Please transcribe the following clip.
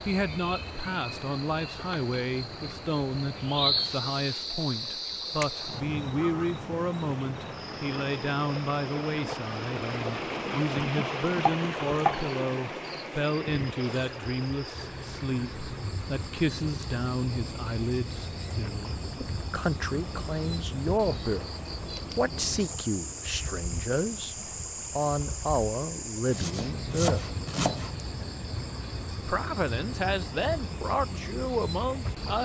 He had not passed on life's highway the stone that marks the highest point, but, being weary for a moment, he lay down by the wayside, and, using his burden for a pillow, fell into that dreamless sleep that kisses down his eyelids still. The country claims your birth. What seek you, strangers, on our Libyan earth? Providence has then brought you amongst